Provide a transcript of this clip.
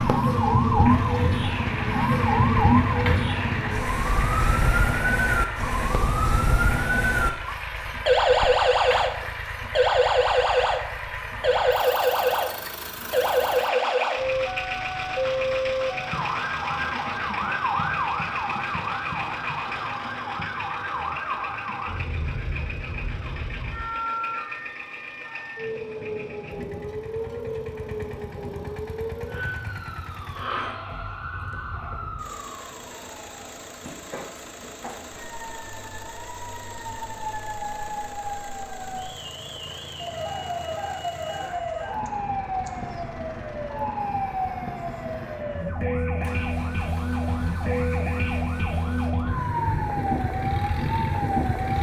(no speech)